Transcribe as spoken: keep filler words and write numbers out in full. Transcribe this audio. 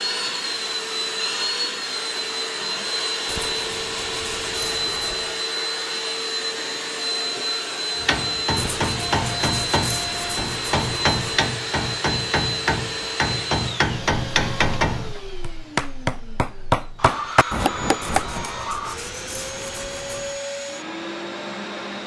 (no speech)